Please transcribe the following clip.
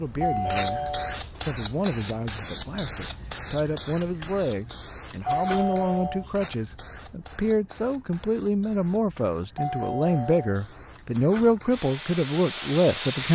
little beard in here, except one of his eyes with a plaster, tied up one of his legs, and hobbling along on 2 crutches, appeared so completely metamorphosed into a lame beggar that no real cripple could have looked less of a